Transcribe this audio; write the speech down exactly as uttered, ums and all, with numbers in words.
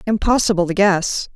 Impossible to guess.